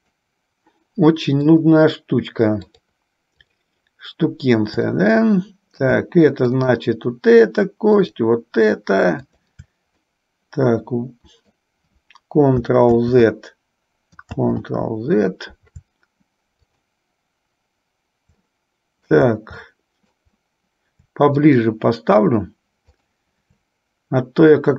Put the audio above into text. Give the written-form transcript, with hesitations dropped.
Очень нудная штучка. Штукенция, да? Так, это значит вот эта кость, вот это. Так, Ctrl-Z. Ctrl-Z. Так, поближе поставлю. А то я как